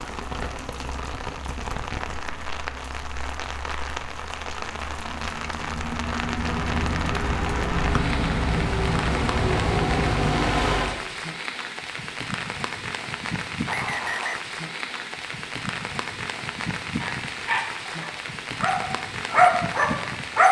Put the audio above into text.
(no speech)